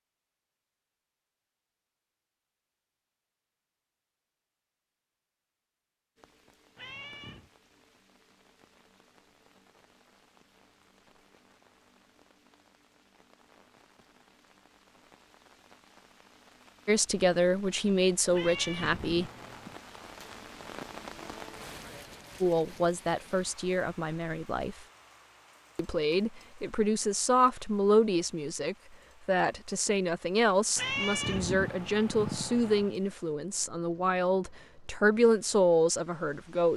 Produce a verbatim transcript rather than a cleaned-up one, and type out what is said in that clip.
Together, which he made so rich and happy. Cool was that first year of my married life. We played, it produces soft, melodious music that, to say nothing else, must exert a gentle, soothing influence on the wild, turbulent souls of a herd of goats.